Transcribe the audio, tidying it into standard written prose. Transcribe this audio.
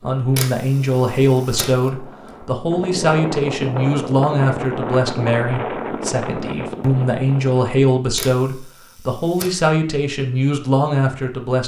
on whom the angel hail bestowed, the holy salutation used long after to blessed Mary, second Eve, whom the angel hail bestowed, the holy salutation used long after to blessed